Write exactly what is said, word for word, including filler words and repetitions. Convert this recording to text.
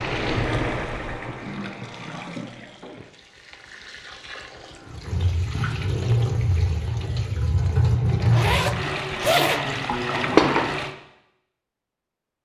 (no speech)